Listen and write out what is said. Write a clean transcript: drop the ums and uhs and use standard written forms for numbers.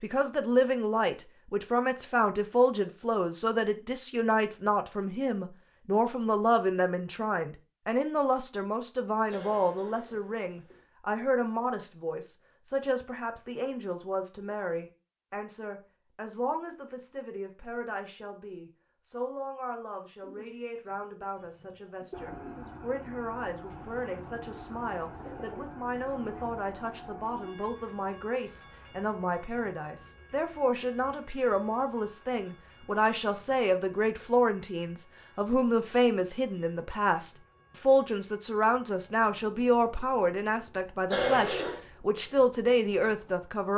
because that living light, which from its fount effulgent flows, so that it disunites not from him, nor from the love in them enshrined. And in the lustre most divine of all, the lesser ring, I heard a modest voice, such as perhaps the angel's was to Mary, answer: As long as the festivity of Paradise shall be, so long our love shall radiate round about us such a vesture. For in her eyes was burning such a smile, that with mine own methought I touched the bottom both of my grace and of my paradise. Therefore should not appear a marvellous thing what I shall say of the great Florentines, of whom the fame is hidden in the past. The effulgence that surrounds us now shall be o'erpowered in aspect by the flesh, which still to day the earth doth cover